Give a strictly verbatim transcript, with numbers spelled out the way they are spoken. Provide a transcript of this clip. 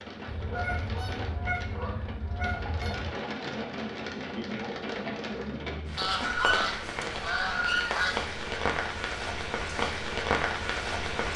(no speech)